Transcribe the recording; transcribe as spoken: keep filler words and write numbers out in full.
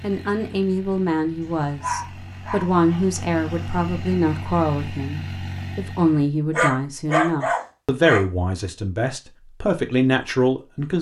An unamiable man he was, but one whose heir would probably not quarrel with him, if only he would die soon enough. The very wisest and best, perfectly natural and